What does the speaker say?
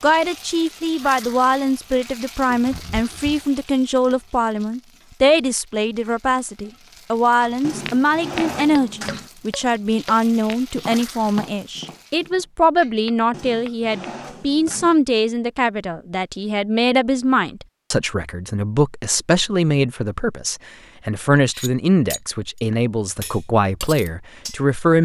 Guided chiefly by the violent spirit of the primate and free from the control of Parliament, they displayed a rapacity, a violence, a malignant energy which had been unknown to any former age. It was probably not till he had been some days in the capital that he had made up his mind. Such records in a book especially made for the purpose, and furnished with an index which enables the Kokwai player to refer